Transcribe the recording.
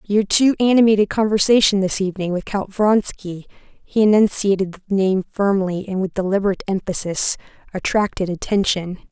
Your 2 animated conversation this evening with Count Vronsky, he enunciated the name firmly and with deliberate emphasis, attracted attention.